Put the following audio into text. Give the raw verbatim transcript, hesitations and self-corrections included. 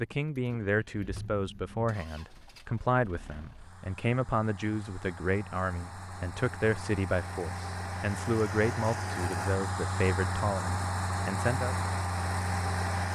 The king, being thereto disposed beforehand, complied with them, and came upon the Jews with a great army, and took their city by force, and slew a great multitude of those that favored Ptolemy, and sent out